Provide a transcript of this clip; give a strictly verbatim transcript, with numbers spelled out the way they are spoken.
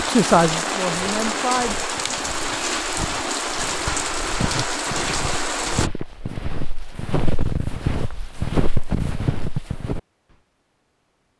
two sizes for him, and then five.